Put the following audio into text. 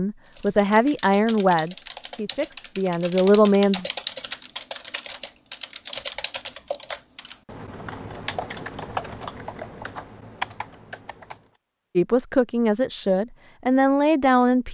With a heavy iron wedge, he fixed the end of the little man's beep was cooking as it should, and then lay down in peace.